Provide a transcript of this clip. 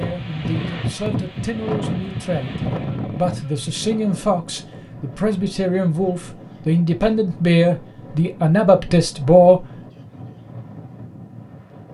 indeed observed the timorous neutrality, but the Socinian fox, the Presbyterian wolf, the independent bear, the Anabaptist boar,